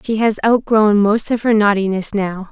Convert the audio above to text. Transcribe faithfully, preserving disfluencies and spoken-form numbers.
She has outgrown most of her naughtiness now.